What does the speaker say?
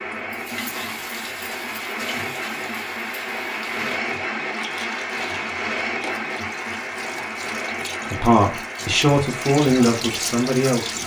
The heart is sure to fall in love with somebody else.